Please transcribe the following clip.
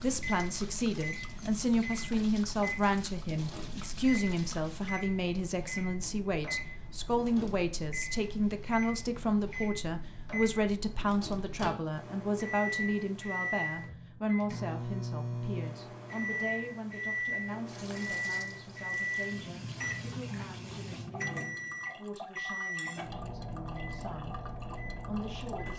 This plan succeeded, and Signor Pastrini himself ran to him, excusing himself for having made his Excellency wait, scolding the waiters, taking the candlestick from the porter, who was ready to pounce on the traveller, and was about to lead him to Albert, when Morcerf himself appeared. On the day when the doctor announced to him that Marius was out of danger, the good man was in a delirium. The water was shining in the arms of the morning sun. On the shore the